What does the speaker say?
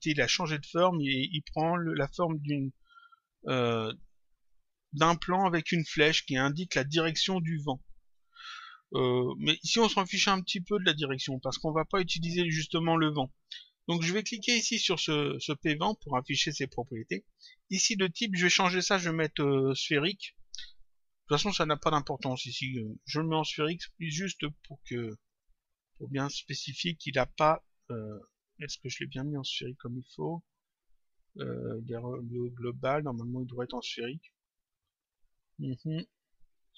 il a changé de forme, il prend la forme d'un plan avec une flèche qui indique la direction du vent. Mais ici on s'en fiche un petit peu de la direction parce qu'on va pas utiliser justement le vent. Donc je vais cliquer ici sur ce P-vent pour afficher ses propriétés. Ici de type, je vais changer ça, je vais mettre sphérique. De toute façon ça n'a pas d'importance ici, je le mets en sphérique juste pour bien spécifier qu'il n'a pas... Est-ce que je l'ai bien mis en sphérique comme il faut? Le global, normalement il devrait être en sphérique.